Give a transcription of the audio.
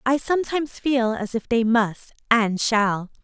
I sometimes feel as if they must and shall.